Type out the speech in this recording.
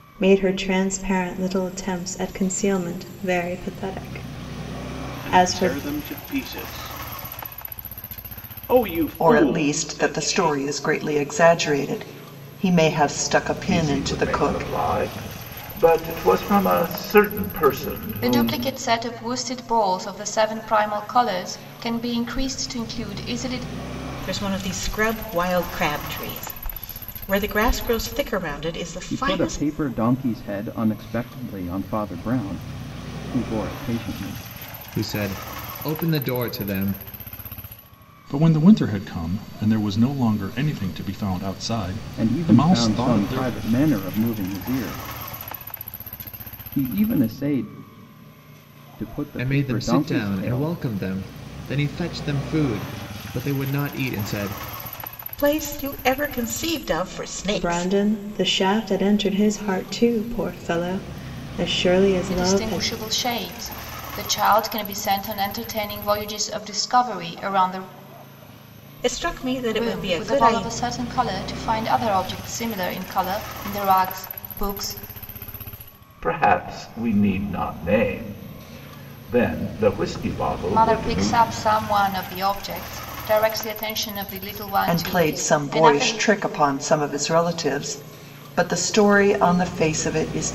made her transparent little attempts at concealment very pathetic. As for... Tear them to pieces. Oh, you fool! Or at least that the story is greatly exaggerated. He may have stuck a pin into the cook. But it was from a certain person. The duplicate set of worsted balls of the 7 primal colors can be increased to include easily... There's one of these scrub wild crab trees. Where the grass grows thick around it is the finest... He put a paper donkey's head unexpectedly on Father Brown, who bore it patiently. Who said, "Open the door to them." But when the winter had come, and there was no longer anything to be found outside, and even the mouse found some private manner of moving his ear. He even essayed to put the and made them sit down and welcomed them. Then he fetched them food, but they would not eat and said, "Place you ever conceived of for snakes." Brandon, the shaft had entered his heart too, poor fellow, as surely as love indistinguishable shades. The child can be sent on entertaining voyages of discovery around the... It struck me that it would be a good idea of a certain color to find other objects similar in color in the rugs, books. Perhaps we need not name. Then the whiskey bottle... Mother picks up some one of the objects, directs the attention of the little one and played some boyish trick upon some of his relatives, but the story on the face of it is